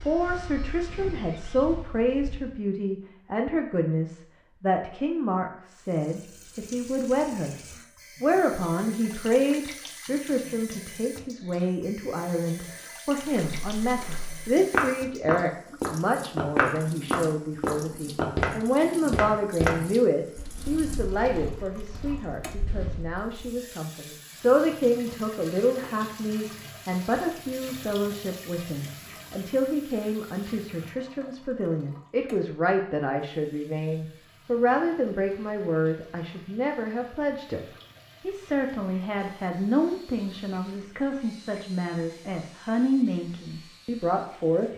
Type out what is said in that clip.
For Sir Tristram had so praised her beauty and her goodness that King Mark said that he would wed her. Whereupon he prayed Sir Tristram to take his way into Ireland for him on matter. This grieved Eric much more than he showed before the people. And when Mabon knew it, he was delighted for his sweetheart, because now she was company. So the king took a little hackney and but a few fellowship with him, until he came unto Sir Tristram's pavilion. It was right that I should remain, for rather than break my word, I should never have pledged it. He certainly had no intention of discussing such matters as honey-making. He brought forth